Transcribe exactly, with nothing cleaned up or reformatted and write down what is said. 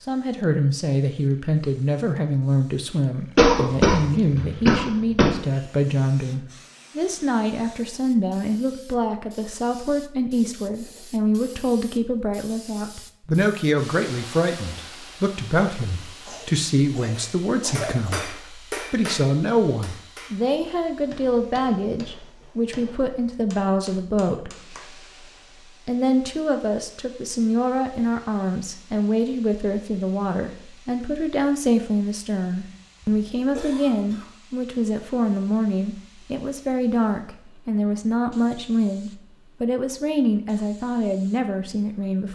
Some had heard him say that he repented never having learned to swim, and that he knew that he should meet his death by drowning. This night after sundown it looked black at the southward and eastward, and we were told to keep a bright lookout. Pinocchio, greatly frightened, looked about him to see whence the words had come, but he saw no one. They had a good deal of baggage, which we put into the bows of the boat. And then two of us took the Signora in our arms and waded with her through the water, and put her down safely in the stern. When we came up again, which was at four in the morning, it was very dark, and there was not much wind, but it was raining as I thought I had never seen it rain before.